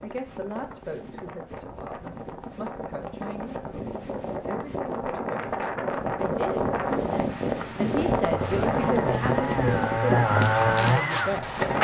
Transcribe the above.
I guess the last folks who had this apartment must have heard Chinese call. Everybody's a bit. They did, didn't they? And he said it was because the atmosphere was still out.